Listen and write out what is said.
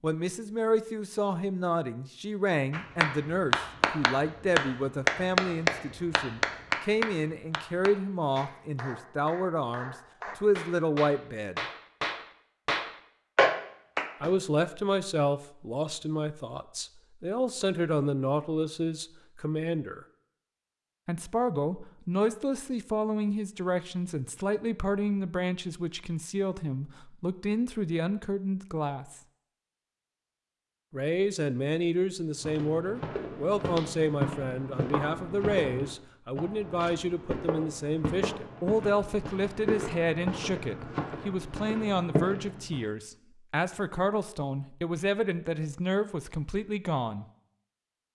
When Mrs. Merrithew saw him nodding, she rang, and the nurse, who, like Debbie, was a family institution, came in and carried him off in her stalwart arms to his little white bed. I was left to myself, lost in my thoughts. They all centered on the Nautilus's commander. And Spargo, noiselessly following his directions and slightly parting the branches which concealed him, looked in through the uncurtained glass. Rays and man-eaters in the same order? Well, Conseil, my friend, on behalf of the Rays, I wouldn't advise you to put them in the same fish tank. Old Elphick lifted his head and shook it. He was plainly on the verge of tears. As for Cardlestone, it was evident that his nerve was completely gone.